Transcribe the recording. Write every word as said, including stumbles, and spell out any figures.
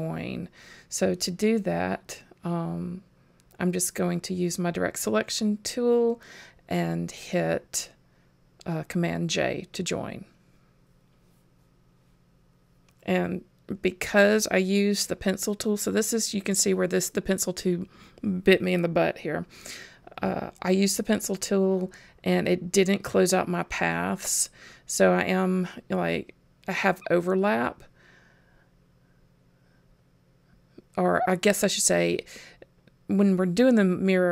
join. So to do that, um, I'm just going to use my direct selection tool and hit uh, Command J to join. And because I use the pencil tool, so this is, you can see where this the pencil tool bit me in the butt here. Uh, I used the pencil tool and it didn't close out my paths. So I am like, I have overlap. Or I guess I should say, when we're doing the mirror